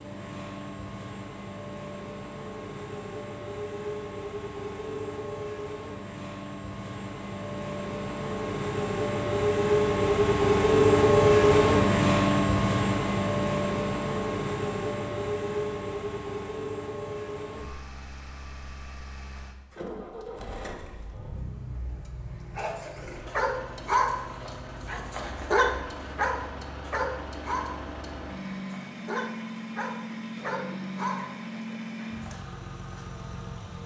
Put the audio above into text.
(no speech)